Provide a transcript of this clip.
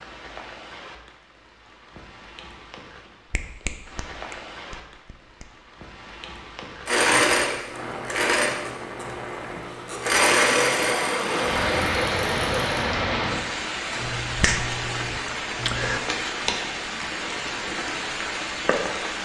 (no speech)